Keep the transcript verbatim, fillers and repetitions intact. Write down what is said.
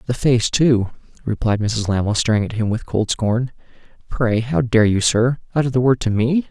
"The face, too," replied Missus Lamel, staring at him with cold scorn. "Pray, how dare you, sir, utter the word to me?